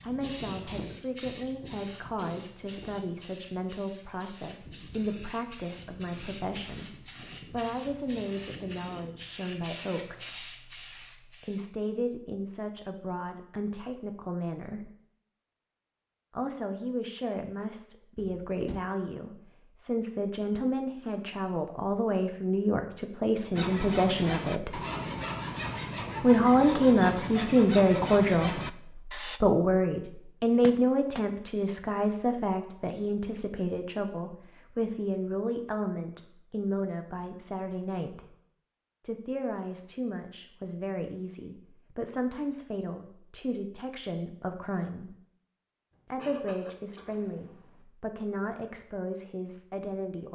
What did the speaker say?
I myself had frequently had cause to study such mental process in the practice of my profession, but I was amazed at the knowledge shown by Oakes, and stated in such a broad, untechnical manner. Also, he was sure it must be of great value, since the gentleman had traveled all the way from New York to place him in possession of it. When Holland came up, he seemed very cordial, but worried, and made no attempt to disguise the fact that he anticipated trouble with the unruly element in Mona by Saturday night. To theorize too much was very easy, but sometimes fatal to detection of crime. At the bridge is friendly, but cannot expose his identity